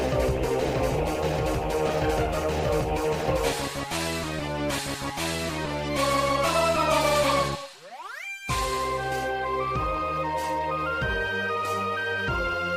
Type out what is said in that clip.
(no speech)